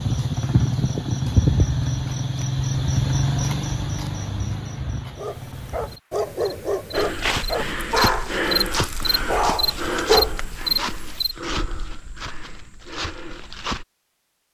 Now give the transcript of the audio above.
(no speech)